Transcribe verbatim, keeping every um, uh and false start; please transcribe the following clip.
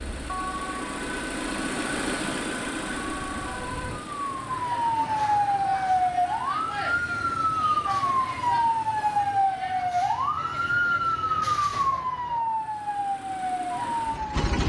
(no speech)